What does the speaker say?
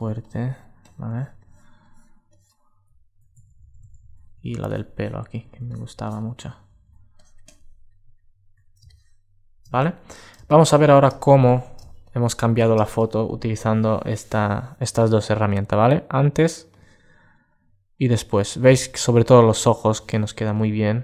fuerte, ¿vale? Y la del pelo aquí, que me gustaba mucho. ¿Vale? Vamos a ver ahora cómo hemos cambiado la foto utilizando estas dos herramientas, ¿vale? Antes y después. Veis sobre todo los ojos que nos queda muy bien.